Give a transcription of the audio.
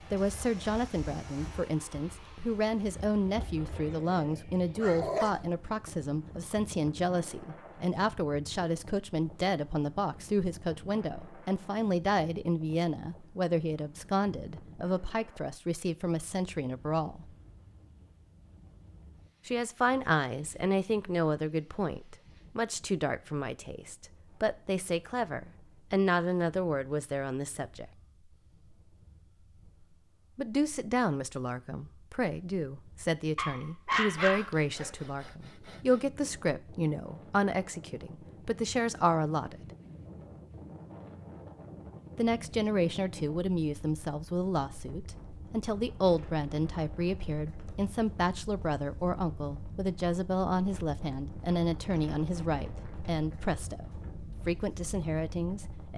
There was Sir Jonathan Bratton, for instance, who ran his own nephew through the lungs in a duel fought in a paroxysm of sentient jealousy, and afterwards shot his coachman dead upon the box through his coach window, and finally died in Vienna, whether he had absconded, of a pike thrust received from a sentry in a brawl. She has fine eyes, and I think no other good point. Much too dark for my taste, but they say clever, and not another word was there on this subject. "But do sit down, Mr. Larkham. Pray do," said the attorney, who was very gracious to Larkham. "You'll get the script, you know, on executing, but the shares are allotted." The next generation or two would amuse themselves with a lawsuit, until the old Brandon type reappeared in some bachelor brother or uncle with a Jezebel on his left hand and an attorney on his right, and presto, frequent disinheritings